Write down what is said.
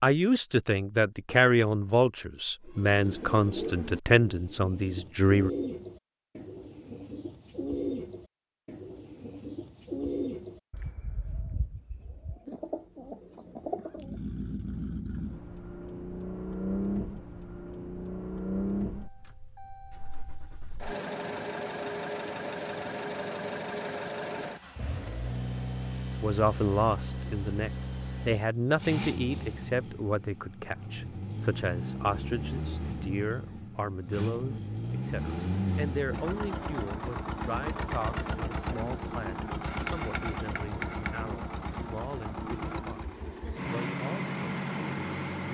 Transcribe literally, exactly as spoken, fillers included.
I used to think that the carrion vultures, man's constant attendants on these dreary... was often lost in the nets. They had nothing to eat except what they could catch, such as ostriches, deer, armadillos, et cetera. And their only fuel was dried stalks of a small plant, somewhat resembling aloe, small and pretty.